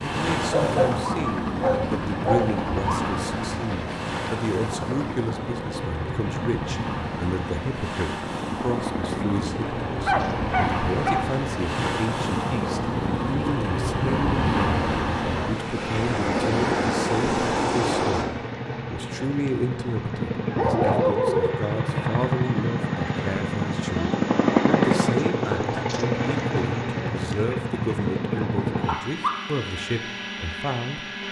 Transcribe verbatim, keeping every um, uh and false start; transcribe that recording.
You sometimes see that the brilliant rascal succeeds, that the unscrupulous businessman becomes rich, and that the hypocrite prospers through his hypocrisy. The poetic fancy of the ancient East even to a splendid novel, which proclaimed the return of the saint of the soul, was truly interpreted as evidence of God's fatherly love and care for his children. Would the same act tend equally to preserve the government in both countries? Of the ship and found